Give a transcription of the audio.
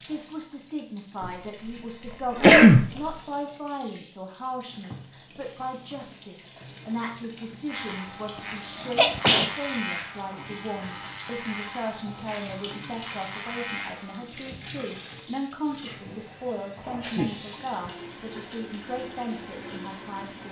This was to signify that he was to govern not by violence or harshness, but by justice, and that his decisions were to be straight and shameless like the wand. Listen to Sergeant Turner would be better off away from Edna had she too, and unconscious of the spoil, a 20-mental girl was receiving great benefit from her kind spirit.